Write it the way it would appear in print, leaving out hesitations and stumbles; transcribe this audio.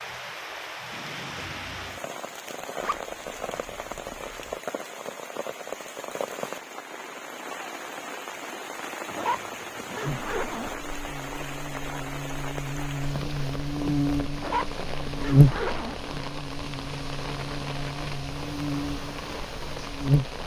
(no speech)